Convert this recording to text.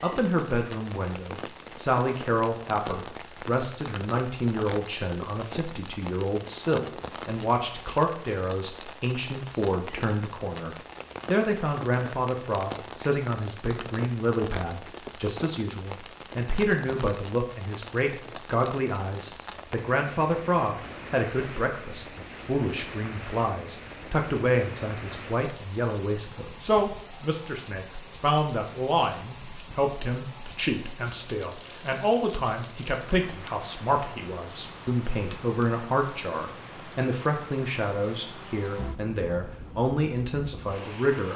Up in her bedroom window, Sally Carrol Happer rested her 19-year-old chin on a 52-year-old sill and watched Clark Darrow's ancient Ford turn the corner. There they found Grandfather Frog sitting on his big green lily pad, just as usual, and Peter knew by the look in his great goggly eyes that Grandfather Frog had a good breakfast of foolish green flies tucked away inside his white and yellow waistcoat. So Mr. Snake found that lying helped him to cheat and steal, and all the time he kept thinking how smart he was. Paint over in a heart jar, and the freckling shadows here and there only intensified the rigor